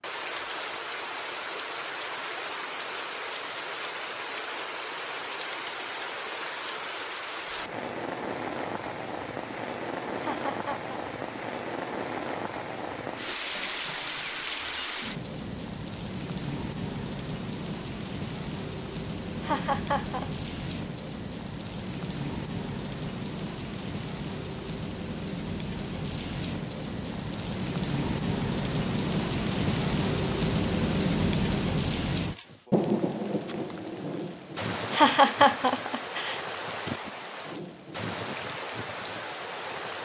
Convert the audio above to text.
(no speech)